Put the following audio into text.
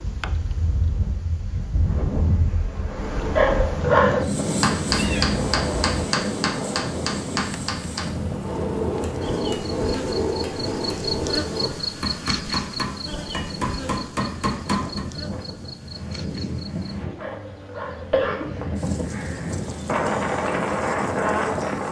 (no speech)